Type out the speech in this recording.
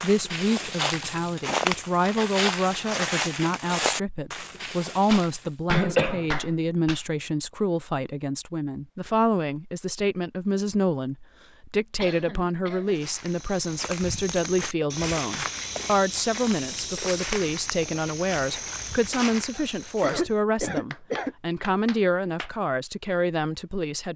This reek of brutality, which rivaled old Russia if it did not outstrip it, was almost the blackest page in the administration's cruel fight against women. The following is the statement of Mrs. Nolan, dictated upon her release in the presence of Mr. Dudley Field Malone, barred several minutes before the police, taken unawares, could summon sufficient force to arrest them and commandeer enough cars to carry them to police headquarters.